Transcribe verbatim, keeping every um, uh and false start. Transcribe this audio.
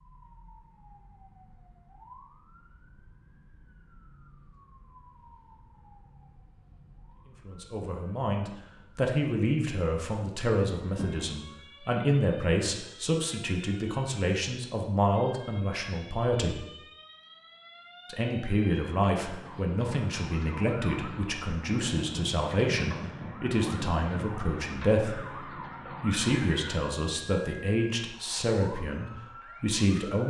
Influence over her mind that he relieved her from the terrors of Methodism, and in their place substituted the consolations of mild and rational piety. At any period of life when nothing should be neglected which conduces to salvation, it is the time of approaching death. Eusebius tells us that the aged Serapion received only